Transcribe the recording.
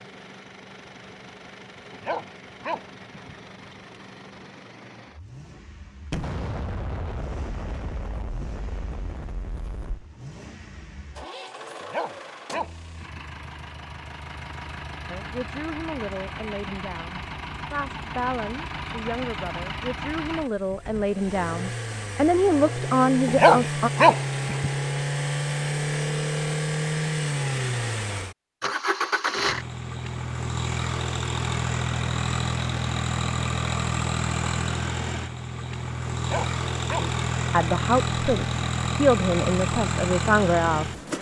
Withdrew him a little and laid him down. Last Balin, the younger brother, withdrew him a little and laid him down. And then he looked on his at the Haut Prince, healed him in the quest of a Sangreal.